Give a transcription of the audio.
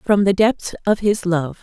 from the depths of his love.